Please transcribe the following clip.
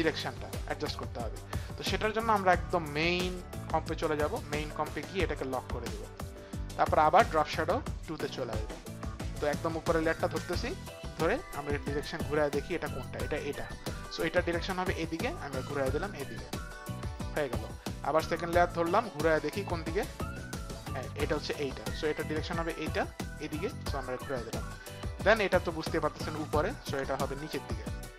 ডিরেকশনটা adjust করতে হবে। তো সেটার জন্য আমরা একদম মেইন কম্পে চলে যাব, মেইন কম্পে গিয়ে এটাকে লক করে দেব, তারপর আবার ড্রপ শ্যাডো 2 তে চলে আসবো। তো একদম উপরের লেয়ারটা ধরতেছি, ধরে আমরা ডিরেকশন ঘুরায় দেখি এটা কোনটা, এটা সো এটা ডিরেকশন হবে এদিকে, আমরা ঘুরায় দিলাম এদিকে, হয়ে গেল। আবার সেকেন্ড লেয়ার ধরলাম, ঘুরায় দেখি কোন দিকে, এটা হচ্ছে এইটা, সো এটা ডিরেকশন হবে এইটা এদিকে, সো আমরা ঘুরায় দিলাম। দেন এটা তো বুঝতে পারতেছেন উপরে, সো এটা হবে নিচের দিকে,